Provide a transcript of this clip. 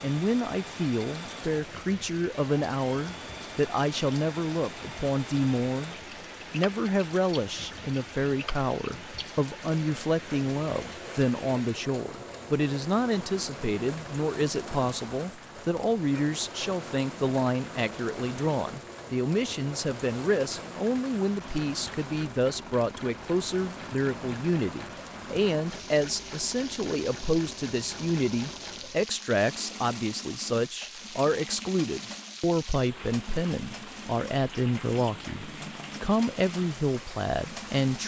And when I feel, fair creature of an hour, that I shall never look upon thee more, never have relish in the fairy power of unreflecting love, then on the shore. But it is not anticipated, nor is it possible, that all readers shall think the line accurately drawn. The omissions have been risked only when the piece could be thus brought to a closer lyrical unity, and, as essentially opposed to this unity, extracts, obviously such, are excluded. Oarpipe and pennon are at interlocky. Come every hill plaid and